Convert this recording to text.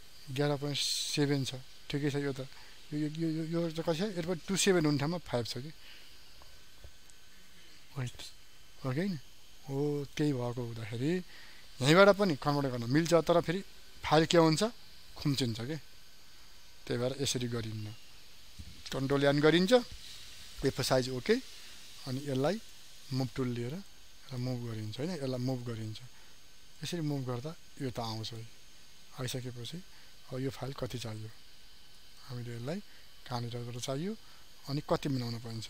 11.7 छ ठिकै छ यो त यो चाहिँ कति छ 8.27 हुने ठाउँमा 5 छ कि ओके नि हो त्यही भएको हुँदाखेरि यहीँबाट पनि कन्भर्ट गर्न मिल्छ तर फेरि फाइल के हुन्छ खुम्चिन्छ के त्यही भएर यसरी गरिन्न कन्ट्रोल एन गरिन्छ एफसाइज ओके अनि यसलाई मुभ टुल लिएर मुभ गरिन्छ हैन यसलाई मुभ गरिन्छ यसरी मुभ गर्दा यो त आउँछ आइसकेपछि अब यो फाइल कति चाहियो हामीले यसलाई कहाँनिर चाहियो अनि कति मिलाउन पर्छ